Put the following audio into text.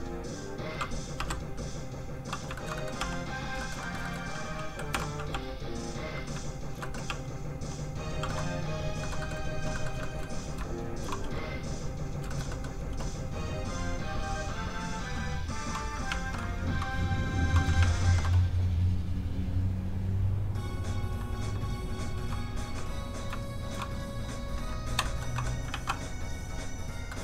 (no speech)